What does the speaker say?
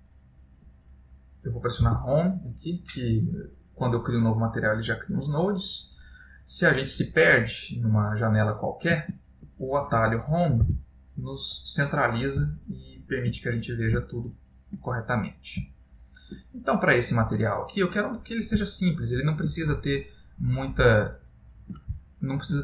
Eu vou pressionar Home aqui, que quando eu crio um novo material ele já cria uns nodes. Se a gente se perde numa janela qualquer, o atalho Home nos centraliza e permite que a gente veja tudo corretamente. Então, para esse material aqui, eu quero que ele seja simples, ele não precisa ter